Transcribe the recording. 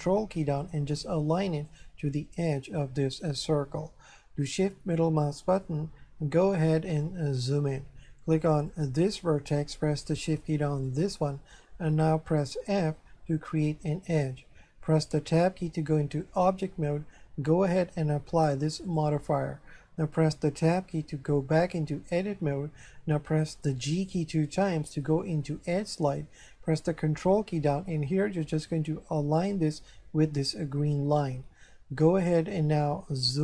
Control key down and just align it to the edge of this circle. Do Shift middle mouse button and go ahead and zoom in. Click on this vertex, press the Shift key down on this one, and now press F to create an edge. Press the Tab key to go into object mode. Go ahead and apply this modifier. Now press the Tab key to go back into edit mode. Now press the G key 2 times to go into edge slide. Press the Control key down, and here you're just going to align this with this green line. Go ahead and now zoom